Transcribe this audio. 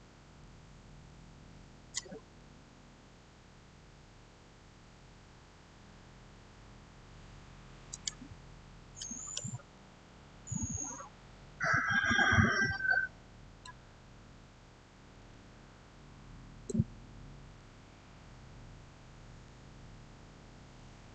(no speech)